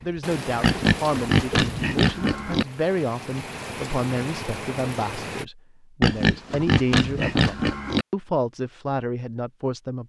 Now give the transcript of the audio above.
There is no doubt that harmony between nations depends very often upon their respective ambassadors, when there is any danger of conflict. No faults if flattery had not forced them